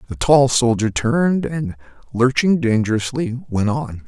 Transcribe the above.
The tall soldier turned and, lurching dangerously, went on.